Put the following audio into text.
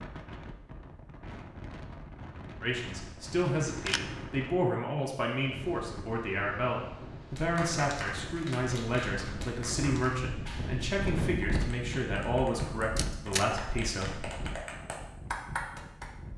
Operations still hesitated. They bore him almost by main force aboard the Arabella. The Baron sat there scrutinizing ledgers like a city merchant and checking figures to make sure that all was correct to the last peso.